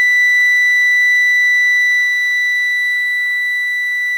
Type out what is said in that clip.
(no speech)